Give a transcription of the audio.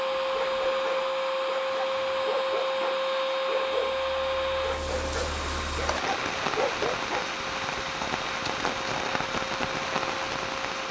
(no speech)